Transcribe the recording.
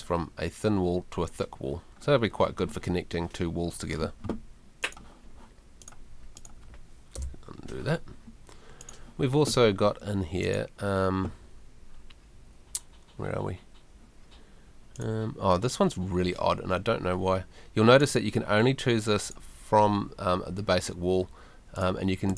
from a thin wall to a thick wall. So that'll be quite good for connecting two walls together. Undo that. We've also got in here, where are we? Oh, this one's really odd and I don't know why. You'll notice that you can only choose this from the basic wall, and you can